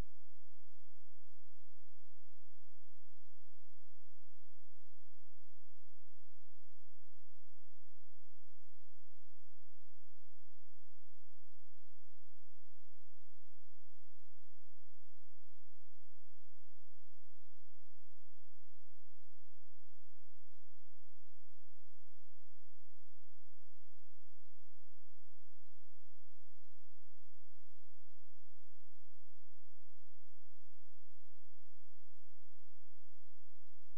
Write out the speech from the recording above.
(no speech)